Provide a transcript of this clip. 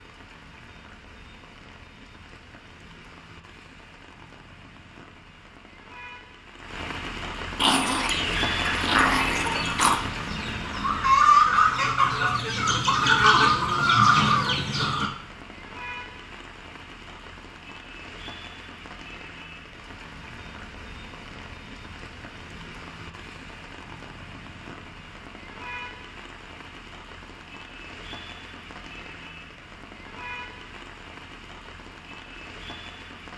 (no speech)